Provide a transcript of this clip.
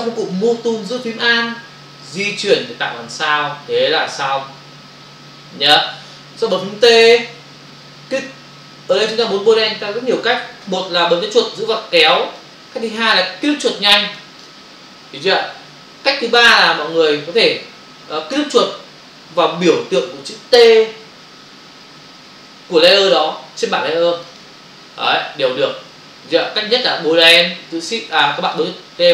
Công cụ Motoon giúp phím An di chuyển để tạo bản sao. Thế là xong nhớ. Sau bấm phím T. Ở đây chúng ta muốn bôi đen ta rất nhiều cách. Một là bấm cái chuột giữ vật kéo. Cách thứ hai là click chuột nhanh. Hiểu chưa? Cách thứ ba là mọi người có thể click chuột vào biểu tượng của chữ T của layer đó trên bảng layer. Đấy, đều được. Cách nhất là bôi đen chữ các bạn bấm T